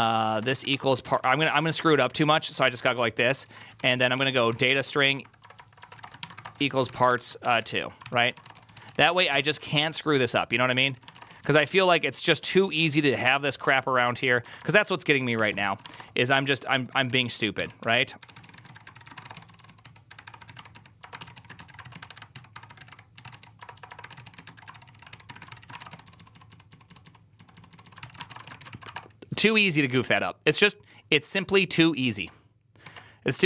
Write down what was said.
this equals I'm gonna screw it up too much, so I just gotta go like this, and then I'm gonna go data string equals parts 2, right? That way I just can't screw this up, you know what I mean? Because I feel like it's just too easy to have this crap around here, because that's what's getting me right now, is I'm being stupid, right? Too easy to goof that up. It's simply too easy.